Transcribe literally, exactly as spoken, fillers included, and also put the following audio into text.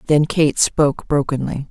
Then Kate spoke brokenly.